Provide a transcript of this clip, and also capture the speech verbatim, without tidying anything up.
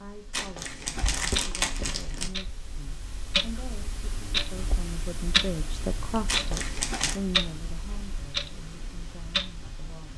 I follow. And there she put the face on the wooden bridge that crossed it, leaning over the handrail and looking down into the water.